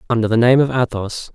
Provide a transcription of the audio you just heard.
under the name of Athos,